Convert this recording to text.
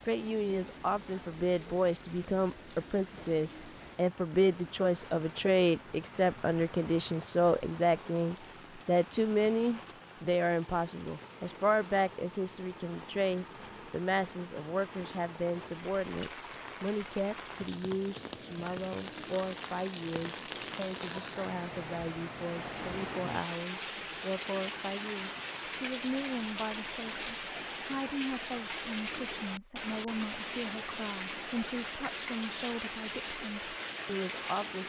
Trade unions often forbid boys to become apprentices and forbid the choice of a trade except under conditions so exacting that to many they are impossible. As far back as history can be traced, the masses of workers have been subordinate. Money kept to be used tomorrow or 5 years, paid to the storehouse of value for 24 hours or for 5 years. She was kneeling by the sofa, hiding her face in the cushions that no one might hear her cry, when she was touched on the shoulder by Dixon. She was often